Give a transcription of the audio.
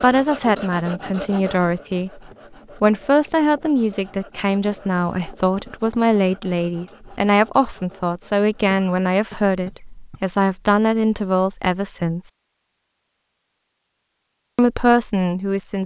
But as I said, madam, continued Dorothy, when first I heard the music that came just now, I thought it was my late lady, and I have often thought so again when I have heard it, as I have done at intervals ever since. From a person who is